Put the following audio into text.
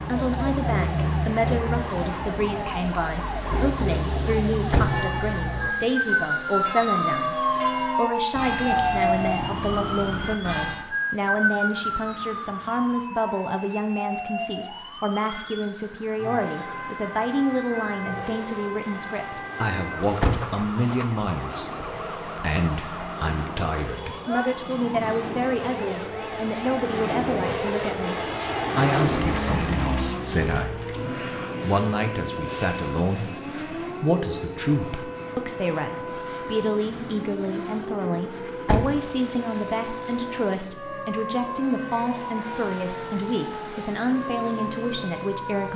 and on either bank the meadow ruffled as the breeze came by, opening through new tuft of green, daisy bud or celandine, or a shy glimpse now and then of the lovelorn primrose. Now and then she punctured some harmless bubble of a young man's conceit or masculine superiority with a biting little line of daintily written script. I have walked 1,000,000 miles, and I'm tired. Mother told me that I was very ugly, and that nobody would ever like to look at me. I ask you something else, said I. One night as we sat alone, what is the truth? Books they read, speedily, eagerly, and thoroughly, always seizing on the best and truest, and rejecting the false and spurious and weak with an unfailing intuition at which Eric